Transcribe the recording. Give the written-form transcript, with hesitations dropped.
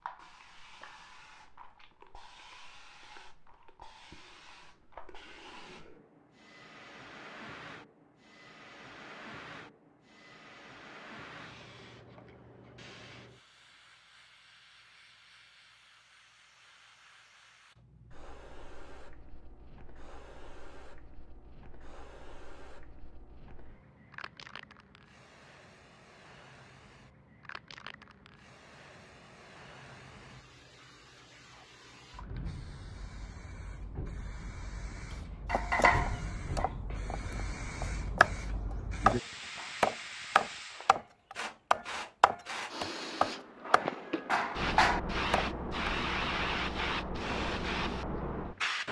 (no speech)